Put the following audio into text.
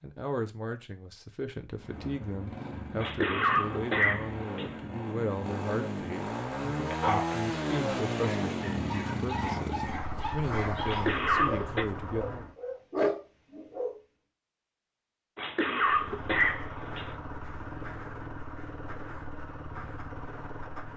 An hour's marching was sufficient to fatigue them, after which they lay down on the road to bewail their hard fate, and seemed so frustrated in these purposes. Many would have been in exceeding hurry to get home.